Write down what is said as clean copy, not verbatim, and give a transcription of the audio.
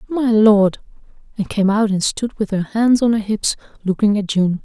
"My lord," and came out and stood with her hands on her hips, looking at June.